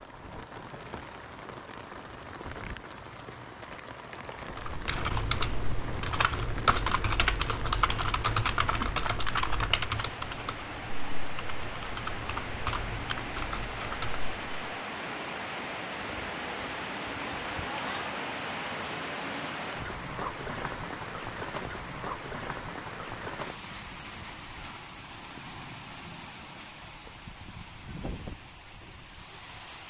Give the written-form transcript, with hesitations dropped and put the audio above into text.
(no speech)